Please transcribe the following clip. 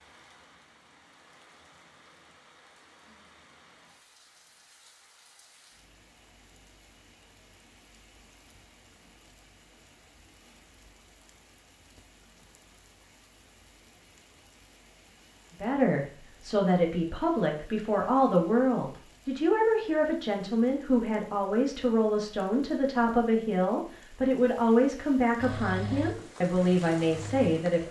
Better, so that it be public before all the world. Did you ever hear of a gentleman who had always to roll a stone to the top of a hill, but it would always come back upon him? I believe I may say that if